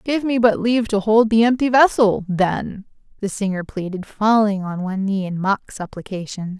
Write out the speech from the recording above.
"Give me but leave to hold the empty vessel, then," the singer pleaded, falling on one knee in mock supplication.